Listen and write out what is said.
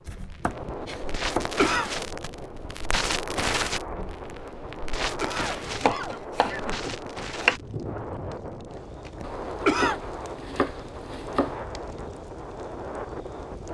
(no speech)